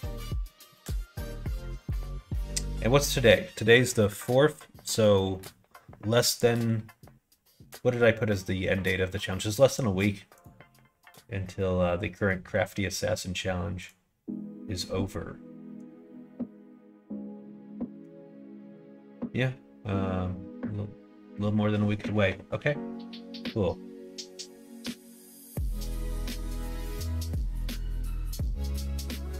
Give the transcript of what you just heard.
And what's today? Today's the 4th, so less than... What did I put as the end date of the challenge? It's less than a week until the current Crafty Assassin challenge is over. Yeah, a little more than a week away. Okay, cool.